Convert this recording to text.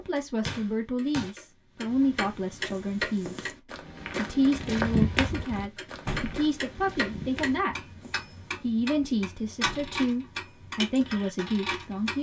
Topless was for Bertolise, for only topless children tease. He teased the little pussycat, he teased the puppy, think of that! He even teased his sister too. I think he was a goose, don't you?